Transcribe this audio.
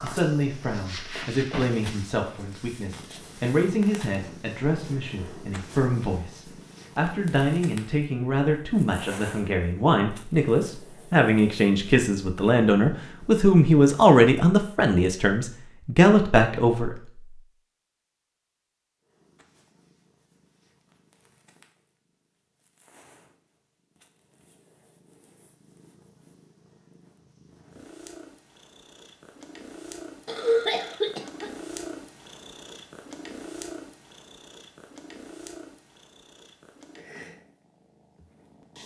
He suddenly frowned, as if blaming himself for his weakness, and raising his head, addressed Michaud in a firm voice. After dining and taking rather too much of the Hungarian wine, Nicholas, having exchanged kisses with the landowner, with whom he was already on the friendliest terms, galloped back over